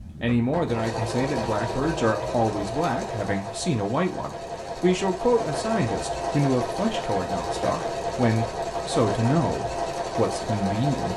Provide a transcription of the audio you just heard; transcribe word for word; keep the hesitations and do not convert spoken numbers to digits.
Any more than I can say that blackbirds are always black, having seen a white one. We shall quote a scientist who knew a flesh-colored nostoc, when so to know what's convenient.